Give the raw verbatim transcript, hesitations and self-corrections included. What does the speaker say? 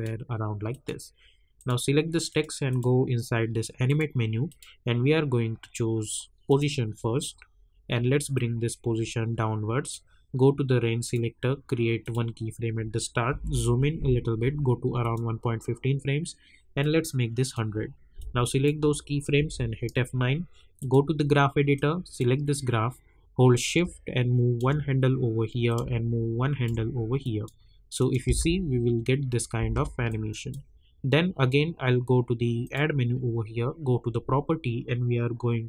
around like this. Now select this text and go inside this animate menu, and we are going to choose position first, and let's bring this position downwards. Go to the range selector, create one keyframe at the start, zoom in a little bit, go to around one point one five frames, and let's make this one hundred. Now select those keyframes and hit F nine. Go to the graph editor, select this graph, hold shift and move one handle over here and move one handle over here. So if you see, we will get this kind of animation. Then again I'll go to the add menu over here, go to the property, and we are going